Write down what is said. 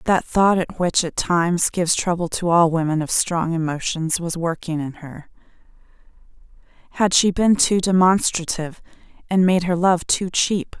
That thought, at which at times gives trouble to all women of strong emotions, was working in her. Had she been too demonstrative and made her love too cheap,